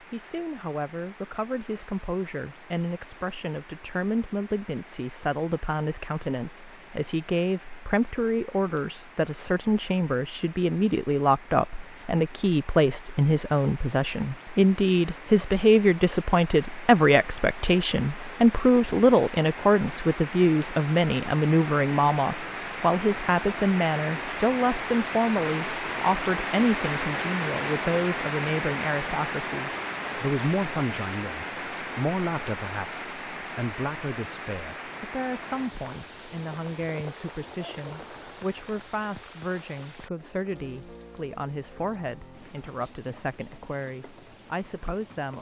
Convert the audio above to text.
He soon, however, recovered his composure, and an expression of determined malignancy settled upon his countenance, as he gave peremptory orders that a certain chamber should be immediately locked up, and the key placed in his own possession. Indeed, his behaviour disappointed every expectation, and proved little in accordance with the views of many a manoeuvring mamma, while his habits and manner, still less than formerly, offered anything congenial with those of the neighbouring aristocracy. There was more sunshine there, more laughter perhaps, and blacker despair. But there are some points in the Hungarian superstition which were fast verging to absurdity. On his forehead, interrupted a second equerry. I suppose them